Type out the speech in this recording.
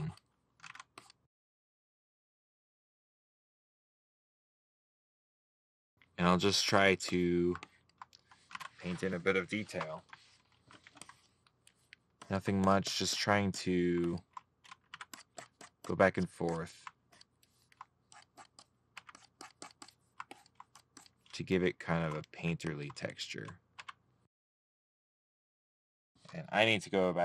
And I'll just try to paint in a bit of detail. Nothing much, just trying to go back and forth to give it kind of a painterly texture. And I need to go back